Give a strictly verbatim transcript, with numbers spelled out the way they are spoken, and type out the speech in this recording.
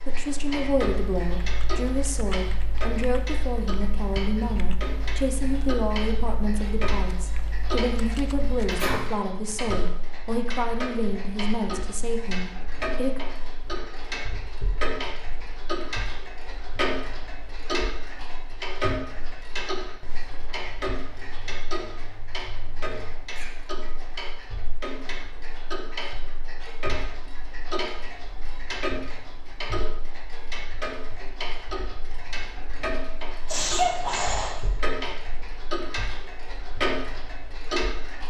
But Tristram avoided the blow, drew his sword, and drove before him in a cowardly manner, chasing him through all the apartments of the palace, giving him frequent blows with the flat of his sword, while he cried in vain to his knights to save him. It